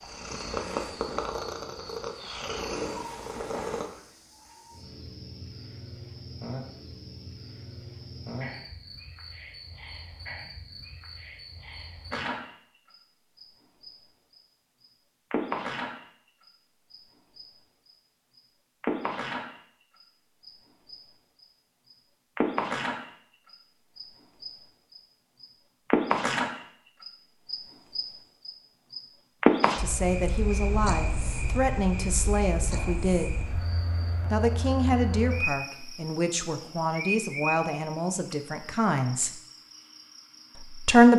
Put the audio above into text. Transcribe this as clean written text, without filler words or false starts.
Say that he was alive, threatening to slay us if we did. Now the king had a deer park, in which were quantities of wild animals of different kinds. Turn the